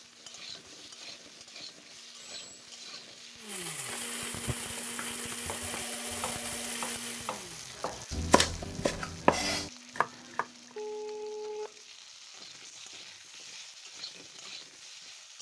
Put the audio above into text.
(no speech)